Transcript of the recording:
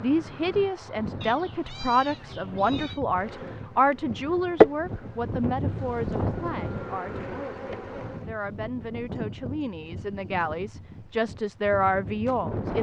These hideous and delicate products of wonderful art are to jewelers' work what the metaphors of slang are to poetry. There are Benvenuto Cellinis in the galleys, just as there are Viols in